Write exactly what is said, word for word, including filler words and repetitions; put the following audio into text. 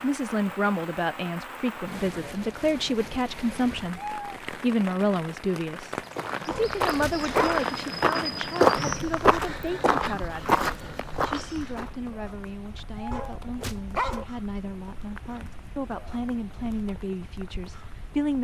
Missus Lynde grumbled about Anne's frequent visits and declared she would catch consumption. Even Marilla was dubious. What do you think her mother would feel like if she found her child tattooed over with a baking powder advertisement? She seemed wrapped in a reverie in which Diana felt lonely that she had neither lot nor part. They know about planning and planning their baby futures, feeling